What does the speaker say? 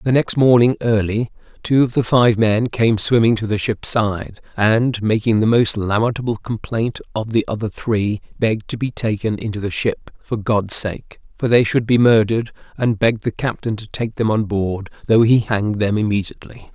The next morning early, 2 of the 5 men came swimming to the ship's side, and, making the most lamentable complaint of the other 3, begged to be taken into the ship, for God's sake, for they should be murdered, and begged the captain to take them on board, though he hanged them immediately.